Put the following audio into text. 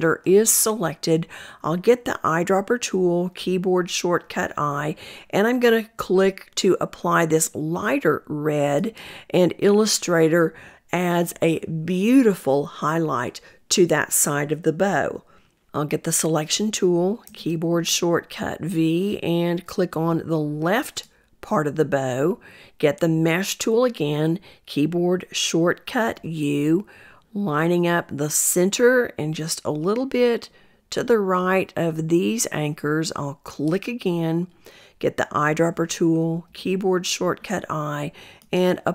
is selected, I'll get the eyedropper tool, keyboard shortcut I, and I'm going to click to apply this lighter red, and Illustrator adds a beautiful highlight to that side of the bow. I'll get the selection tool, keyboard shortcut V, and click on the left part of the bow. Get the mesh tool again, keyboard shortcut U, lining up the center and just a little bit to the right of these anchors. I'll click again, get the eyedropper tool, keyboard shortcut I, and